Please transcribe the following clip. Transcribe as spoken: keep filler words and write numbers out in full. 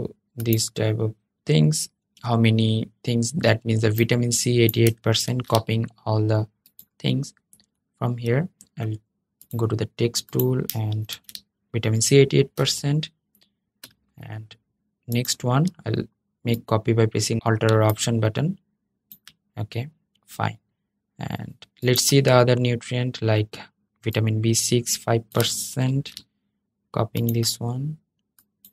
these type of things. How many things? That means the vitamin C eighty-eight percent, copying all the things from here. I'll go to the text tool and vitamin C eighty-eight percent, and next one I'll make copy by pressing Alt or Option button. Okay, fine. And let's see the other nutrient like vitamin B six five percent, copying this one